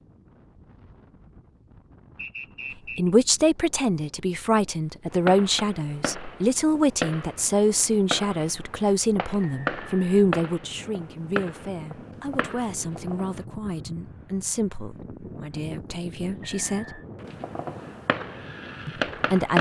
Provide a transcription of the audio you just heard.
in which they pretended to be frightened at their own shadows, little witting that so soon shadows would close in upon them, from whom they would shrink in real fear. "I would wear something rather quiet and simple, my dear Octavio," she said. And